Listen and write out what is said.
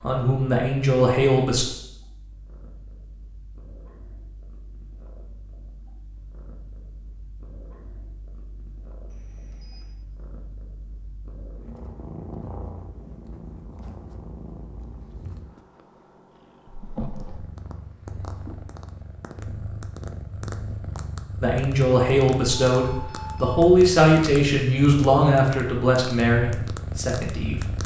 on whom the angel hail bestowed. The angel hail bestowed, the holy salutation used long after to bless Mary, second Eve.